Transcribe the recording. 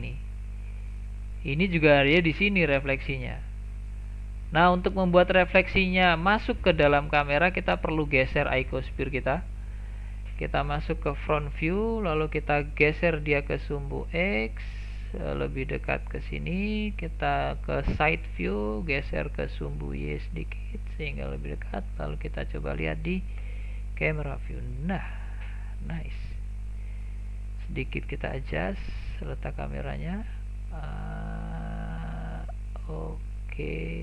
Ini juga dia di sini refleksinya. Nah, untuk membuat refleksinya masuk ke dalam kamera, kita perlu geser icosphere kita. Kita masuk ke front view, lalu kita geser dia ke sumbu X, lebih dekat ke sini. Kita ke side view, geser ke sumbu Y sedikit sehingga lebih dekat. Lalu kita coba lihat di camera view. Nah, nice. Sedikit kita adjust letak kameranya. Oke.